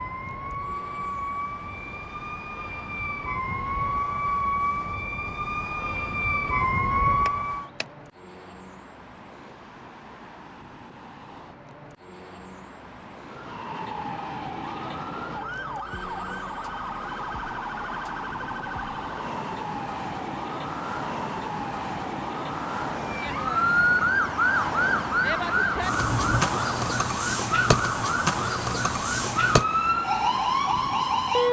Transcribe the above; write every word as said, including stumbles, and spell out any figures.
(no speech)